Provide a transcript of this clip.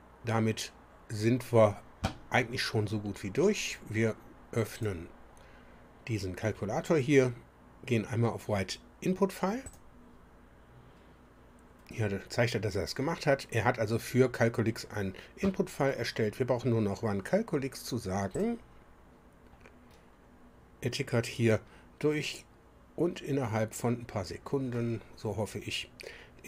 Damit sind wir eigentlich schon so gut wie durch. Wir öffnen diesen Kalkulator hier, gehen einmal auf Write Input File. Hier zeigt er, dass er das gemacht hat. Er hat also für Calculix einen Input-File erstellt. Wir brauchen nur noch Run Calculix zu sagen. Er tickert hier durch und innerhalb von ein paar Sekunden, so hoffe ich,